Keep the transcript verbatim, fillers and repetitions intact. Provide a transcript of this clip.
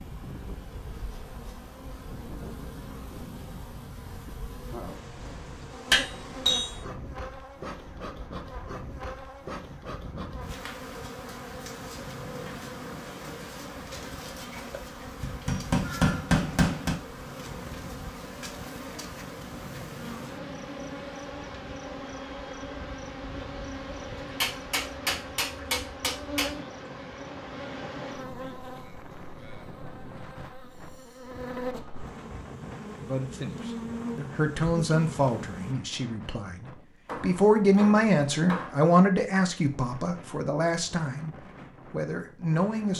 But it finished. Her tones unfaltering, she replied, "Before giving my answer, I wanted to ask you, Papa, for the last time, whether, knowing the